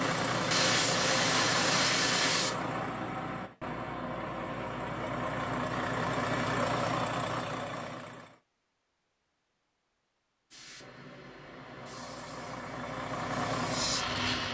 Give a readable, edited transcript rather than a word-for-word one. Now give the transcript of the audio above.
(no speech)